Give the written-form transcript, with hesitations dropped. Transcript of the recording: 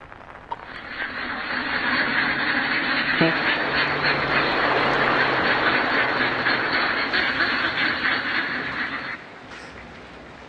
(no speech)